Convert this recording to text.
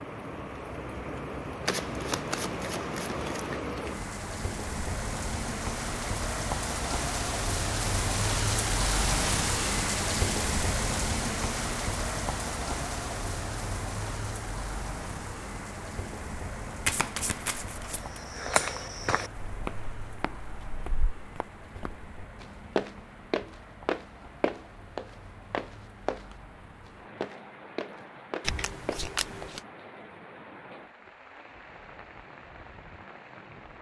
(no speech)